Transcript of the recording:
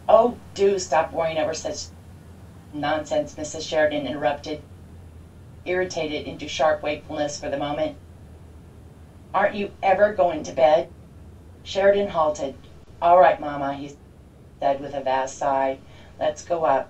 Oh, do stop worrying over such nonsense, Mrs. Sheridan interrupted, irritated into sharp wakefulness for the moment. Aren't you ever going to bed? Sheridan halted. All right, Mama, he said with a vast sigh. Let's go up.